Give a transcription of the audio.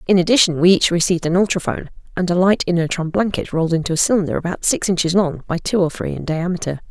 In addition, we each received an ultrophone and a light inertron blanket rolled into a cylinder about 6 inches long by 2 or 3 in diameter.